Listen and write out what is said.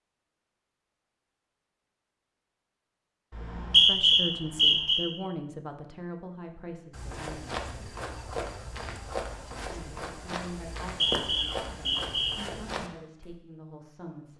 Fresh urgency. Their warnings about the terrible high prices. Taking the whole sum